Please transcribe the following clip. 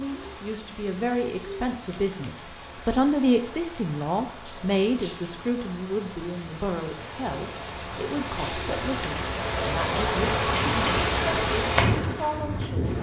used to be a very expensive business, but under the existing law, made as the scrutiny would be in the borough itself, it would cost but little, and that little should be credited to the following short